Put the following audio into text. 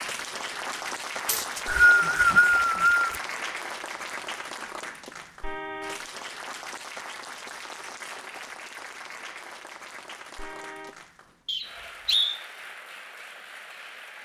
(no speech)